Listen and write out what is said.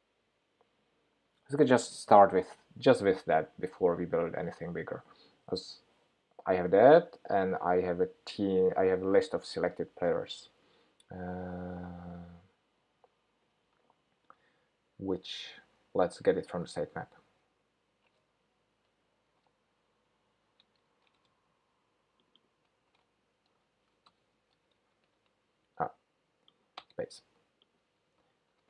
We could just start with that before we build anything bigger. Because I have that, and I have a team. I have a list of selected players, which let's get it from the state map. Base.